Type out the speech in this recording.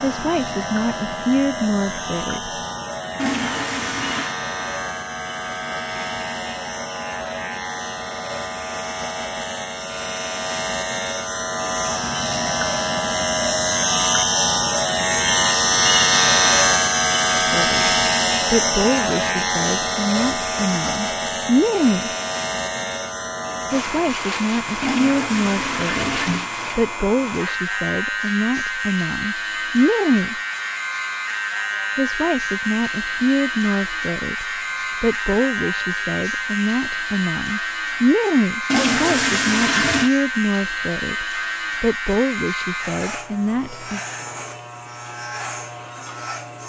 His wife was not afeard nor afraid. But boldly she says, "Not anon." Nay! His wife was not afeard nor afraid, but boldly she said, "Not anon." Nay! His wife was not afeard nor afraid, but boldly she said, "Not anon." Nay! His wife was not afeard nor afraid, but boldly she said, "Not